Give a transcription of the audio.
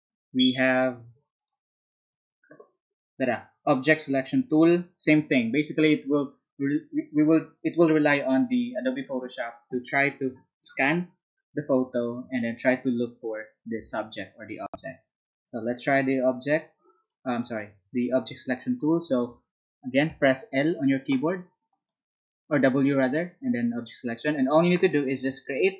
we have the object selection tool. Same thing. Basically, it will rely on the Adobe Photoshop to try to scan the photo and then try to look for the subject or the object. So let's try the object. The object selection tool. So again, press L on your keyboard, or W rather, and then object selection. And all you need to do is just create